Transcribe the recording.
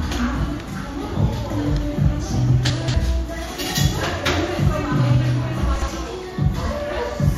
(no speech)